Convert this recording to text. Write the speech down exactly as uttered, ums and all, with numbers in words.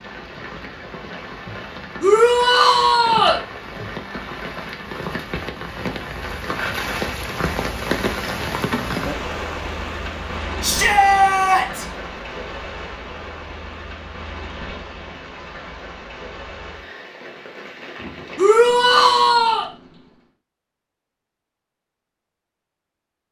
(no speech)